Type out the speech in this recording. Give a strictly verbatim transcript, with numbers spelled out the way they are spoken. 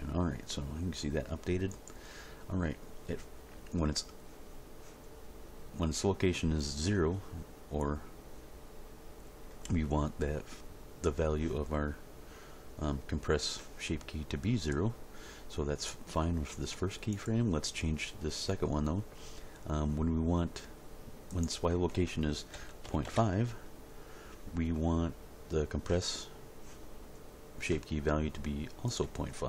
Alright, so you can see that updated. Alright, it when it's when its location is zero, or we want that the value of our um, compress shape key to be zero, so that's fine with this first keyframe. Let's change this second one though. Um, when we want when its Y location is zero point five, we want the compress shape key value to be also zero point five.